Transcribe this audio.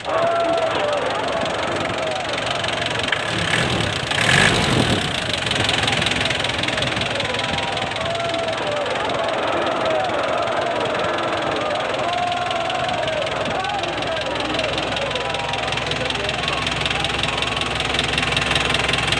(no speech)